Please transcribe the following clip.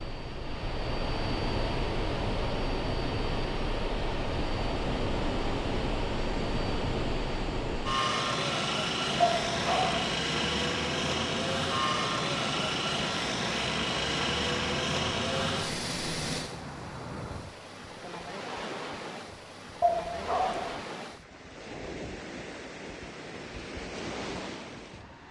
(no speech)